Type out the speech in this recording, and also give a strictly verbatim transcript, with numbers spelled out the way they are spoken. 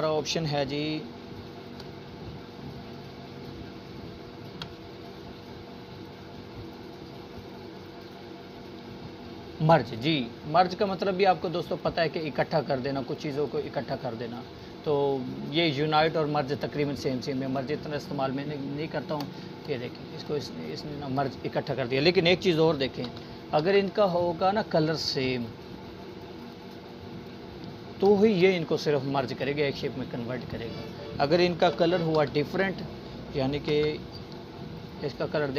Option है जी मर्ज। जी मर्ज का मतलब भी आपको दोस्तों पता है कि इकट्ठा कर देना, कुछ चीज़ों को इकट्ठा कर देना। तो ये यूनाइट और मर्ज तकरीबन सेम सेम है। मर्ज इतना इस्तेमाल मैं नहीं, नहीं करता हूँ। ये देखें इसको इसने इसने ना मर्ज इकट्ठा कर दिया। लेकिन एक चीज़ और देखें, अगर इनका होगा ना कलर सेम तो ही ये इनको सिर्फ मर्ज करेगा, एक शेप में कन्वर्ट करेगा। अगर इनका कलर हुआ डिफरेंट, यानी कि इसका कलर